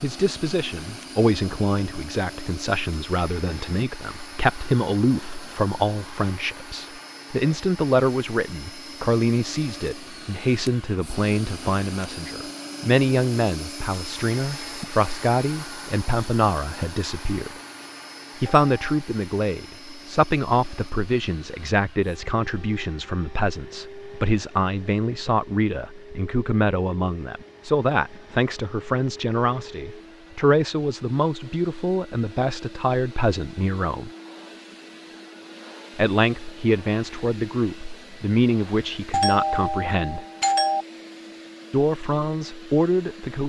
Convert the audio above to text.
His disposition, always inclined to exact concessions rather than to make them, kept him aloof from all friendships. The instant the letter was written, Carlini seized it and hastened to the plain to find a messenger. Many young men of Palestrina, Frascati, and Pampinara had disappeared. He found the troop in the glade, supping off the provisions exacted as contributions from the peasants, but his eye vainly sought Rita and Cucumetto among them, so that, thanks to her friend's generosity, Teresa was the most beautiful and the best attired peasant near Rome. At length he advanced toward the group, the meaning of which he could not comprehend. Dor Franz ordered the